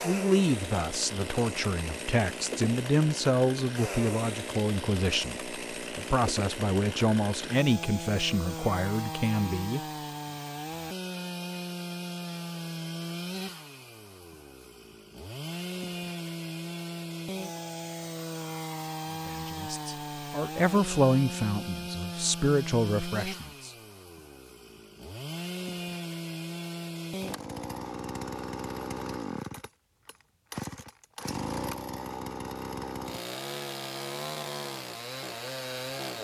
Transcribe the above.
We leave, thus, the torturing of texts in the dim cells of the Theological Inquisition, a process by which almost any confession required can be, evangelists are ever-flowing fountains of spiritual refreshments.